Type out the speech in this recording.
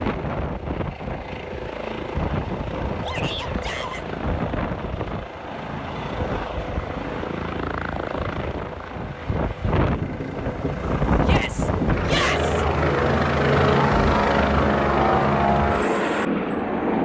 (no speech)